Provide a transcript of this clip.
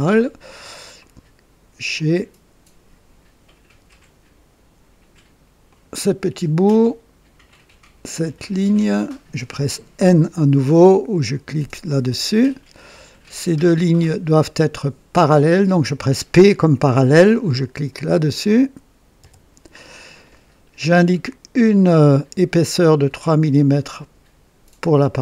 chez ce petit bout, cette ligne, je presse N à nouveau ou je clique là-dessus. Ces deux lignes doivent être parallèles, donc je presse P comme parallèle ou je clique là-dessus. J'indique une épaisseur de 3 mm pour la partie